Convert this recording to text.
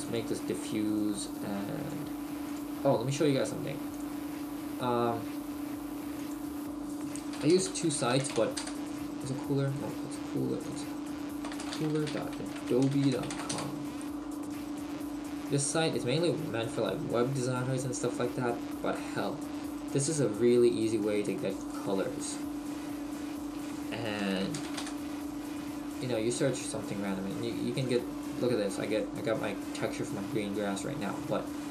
Let's make this diffuse and... Oh, let me show you guys something. I use 2 sites, but is it cooler? No, it's cooler. It's cooler.adobe.com. This site is mainly meant for like web designers and stuff like that, but hell, this is a really easy way to get colors. And you know, you search something random and you can get, look at this, I got my texture for my green grass right now, but